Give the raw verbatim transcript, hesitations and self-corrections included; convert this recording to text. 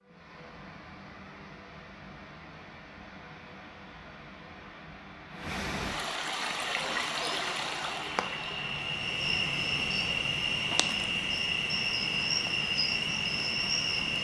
(no speech)